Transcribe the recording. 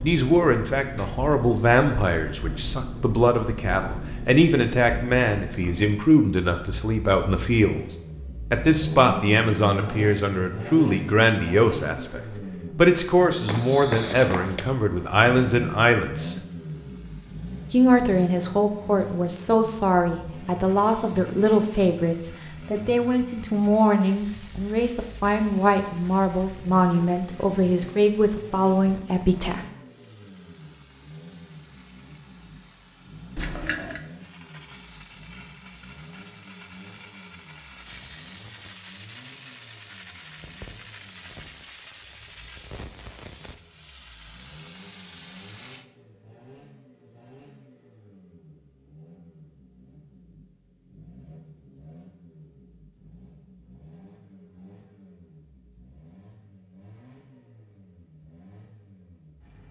These were, in fact, the horrible vampires which suck the blood of the cattle, and even attack man if he is imprudent enough to sleep out in the fields. At this spot the Amazon appears under a truly grandiose aspect, but its course is more than ever encumbered with islands and islets. King Arthur and his whole court were so sorry at the loss of their little favorites that they went into mourning and raised a fine white marble monument over his grave with the following epitaph.